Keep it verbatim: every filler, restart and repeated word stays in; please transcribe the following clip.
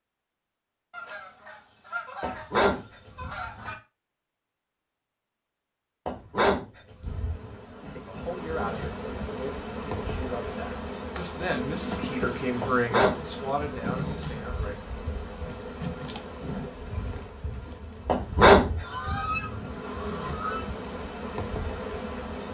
Take a whole year out of it. Shoot up that. Just then, Missus Teeter came hurrying up and squatted down in the stand right.